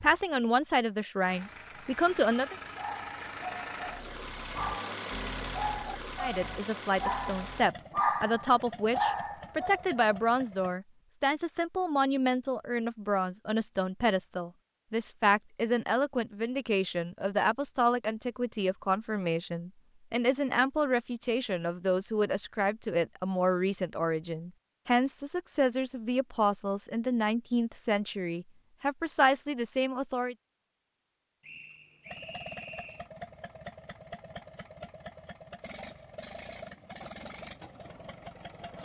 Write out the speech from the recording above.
Passing on one side of the shrine, we come to another. Beside it is a flight of stone steps, at the top of which, protected by a bronze door, stands a simple monumental urn of bronze on a stone pedestal. This fact is an eloquent vindication of the apostolic antiquity of confirmation, and is an ample refutation of those who would ascribe to it a more recent origin. Hence, the successors of the apostles in the 19th century have precisely the same authority.